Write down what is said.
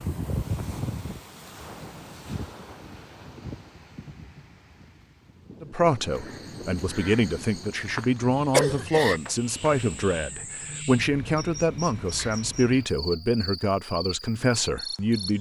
to Prato, and was beginning to think that she should be drawn on to Florence in spite of dread, when she encountered that monk of San Spirito who had been her godfather's confessor. "You'd be